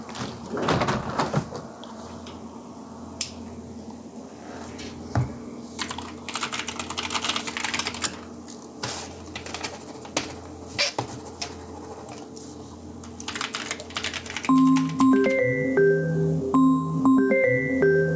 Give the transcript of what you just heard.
(no speech)